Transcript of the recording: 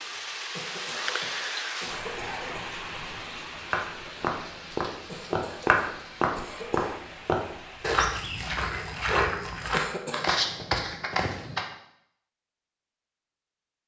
(no speech)